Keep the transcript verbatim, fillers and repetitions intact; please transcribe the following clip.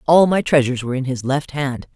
All my treasures were in his left hand.